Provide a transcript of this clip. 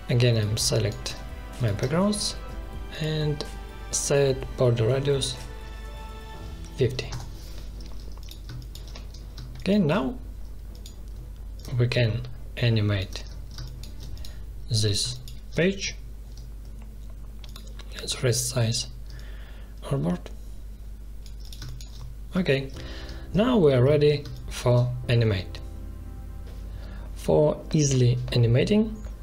Again, I'm select my backgrounds and set border radius 50. Okay, now we can animate this page. Let's resize our board. Okay, now we are ready for animate. For easily animating,